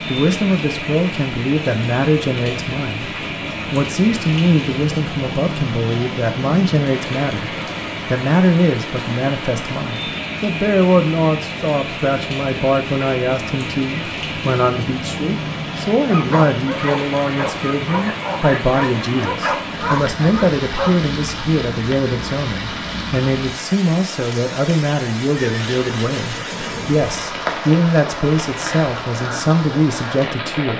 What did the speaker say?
The wisdom of this world can believe that matter generates mind. What seems to me the wisdom from above can believe that mind generates matter, that matter is but the manifest mind. The bear would not stop scratching my back when I asked him to, went on the Beat Street, so I am glad you came along and scared him. By body of Jesus, I must note that it appeared and disappeared at the will of its owner, and it would seem also that other matter yielded and gave it way. Yes, even that space itself was in some degree subjected to it.